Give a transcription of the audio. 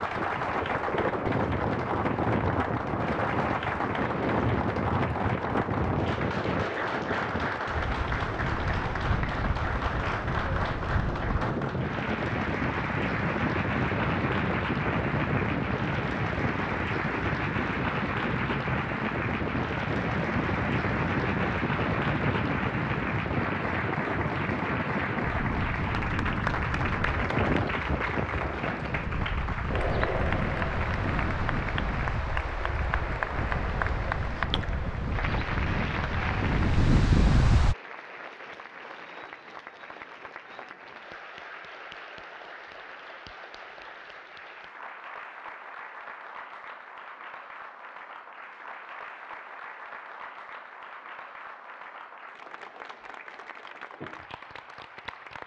(no speech)